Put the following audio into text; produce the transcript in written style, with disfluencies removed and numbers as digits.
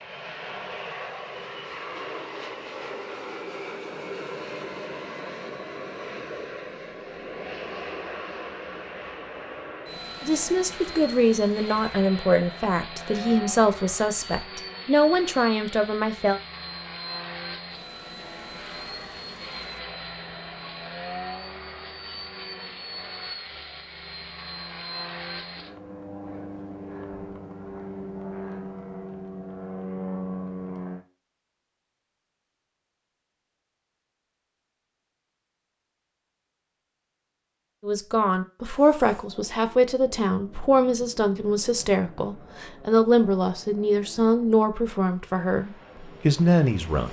Dismissed with good reason the not unimportant fact that he himself was suspect. No one triumphed over my failure. Was gone. Before Freckles was halfway to the town, poor Mrs. Duncan was hysterical, and the Limberlost had neither sung nor performed for her. His nanny's run